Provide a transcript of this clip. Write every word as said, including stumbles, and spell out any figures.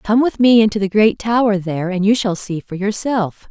Come with me into the great tower there, and you shall see for yourself.